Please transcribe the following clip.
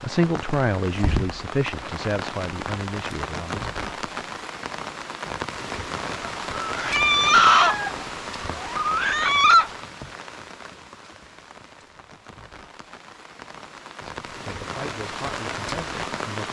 A single trial is usually sufficient to satisfy the uninitiated on this point. But the fight was hotly contested.